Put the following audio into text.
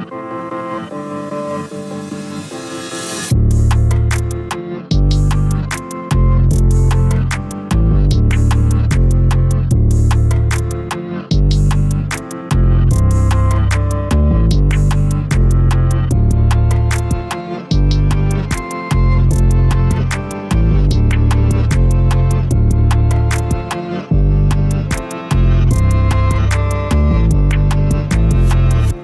(no speech)